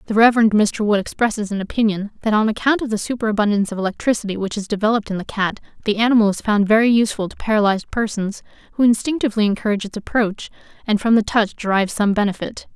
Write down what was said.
The Reverend Mr. Wood expresses an opinion that on account of the superabundance of electricity which is developed in the cat, the animal is found very useful to paralyzed persons who instinctively encourage its approach and from the touch derive some benefit.